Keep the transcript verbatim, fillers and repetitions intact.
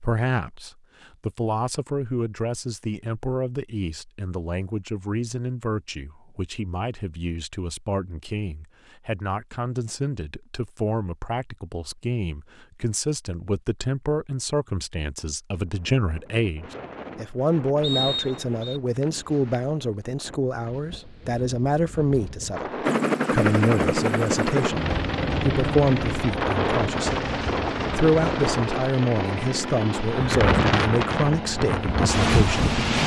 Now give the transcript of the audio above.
Perhaps the philosopher who addresses the Emperor of the East in the language of reason and virtue, which he might have used to a Spartan king, had not condescended to form a practicable scheme consistent with the temper and circumstances of a degenerate age. If one boy maltreats another within school bounds or within school hours, that is a matter for me to settle. Becoming nervous in recitation, he performed the feat unconsciously. Throughout this entire morning, his thumbs were observed to be in a chronic state of dislocation.